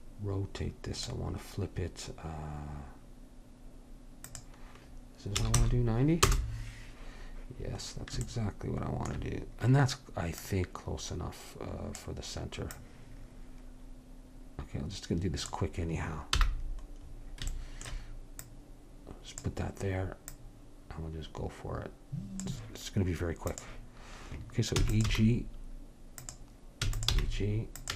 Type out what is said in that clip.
rotate this. I want to flip it. Is this what I want to do? 90? Yes, that's exactly what I want to do. And that's, I think, close enough for the center. Okay, I'm just going to do this quick anyhow. Just put that there. And we'll just go for it. It's going to be very quick. Okay, so EG.